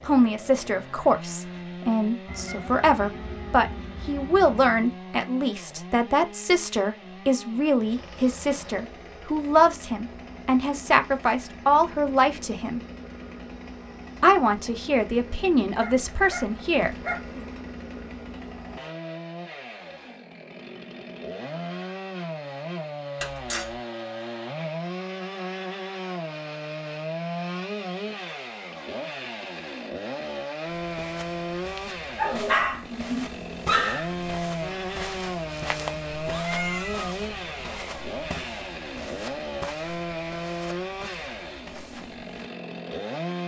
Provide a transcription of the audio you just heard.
Only a sister, of course, and so forever. But he will learn, at least, that sister is really his sister, who loves him and has sacrificed all her life to him. I want to hear the opinion of this person here.